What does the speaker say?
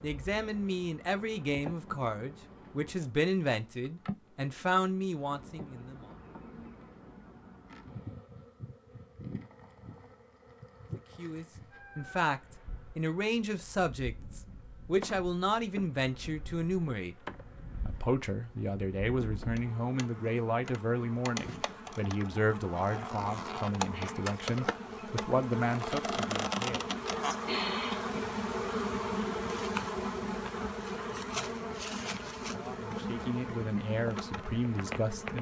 They examined me in every game of cards which has been invented and found me wanting in them all. The queue is, in fact, in a range of subjects which I will not even venture to enumerate. A poacher the other day was returning home in the grey light of early morning when he observed a large cloud coming in his direction with what the man took to be a tail. Shaking it with an air of supreme disgust